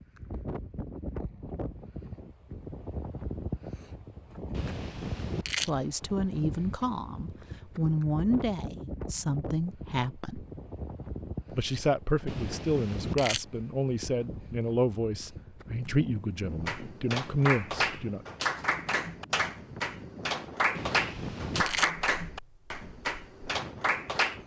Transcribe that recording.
Close to an even calm when one day something happened. But she sat perfectly still in his grasp and only said in a low voice, "I entreat you, good gentleman, do not come near us. Do not."